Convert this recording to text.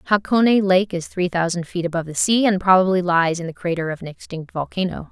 Hakone Lake is 3,000 feet above the sea and probably lies in the crater of an extinct volcano.